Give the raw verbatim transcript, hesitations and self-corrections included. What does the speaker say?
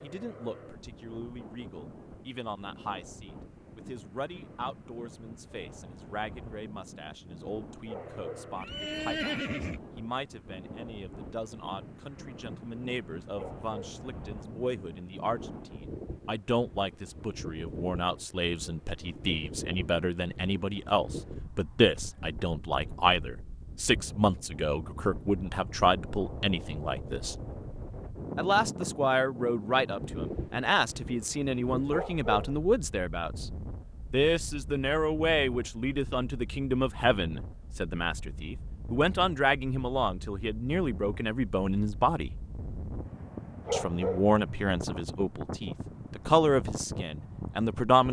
He didn't look particularly regal, even on that high seat. With his ruddy outdoorsman's face and his ragged gray mustache and his old tweed coat spotted with pipe ashes, he might have been any of the dozen-odd country gentleman neighbors of von Schlichten's boyhood in the Argentine. I don't like this butchery of worn-out slaves and petty thieves any better than anybody else, but this I don't like either. Six months ago, Kirk wouldn't have tried to pull anything like this. At last the squire rode right up to him, and asked if he had seen anyone lurking about in the woods thereabouts. "This is the narrow way which leadeth unto the kingdom of heaven," said the master thief, who went on dragging him along till he had nearly broken every bone in his body. From the worn appearance of his opal teeth, the color of his skin, and the predominant